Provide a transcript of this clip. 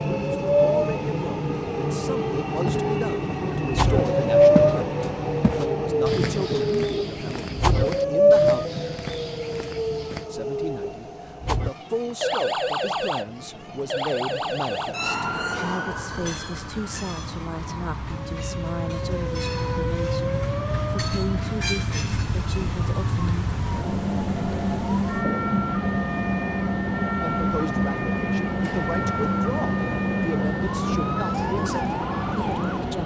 was already afloat, and something was to be done to restore the national credit. But it was not until the reading of Hamilton's report in the House in 1790 that the full scope of his plans was made manifest. Herbert's face was too sad to lighten up into a smile at all this preparation, proclaimed two wishes that she had often. And proposed ratification with the right to withdraw if the amendments should not be accepted. He had only just